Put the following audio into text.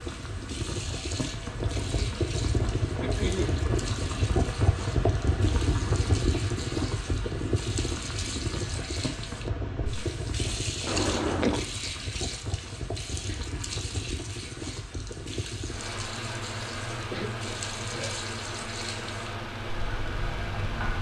(no speech)